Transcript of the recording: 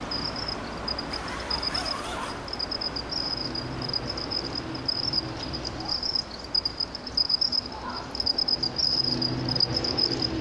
(no speech)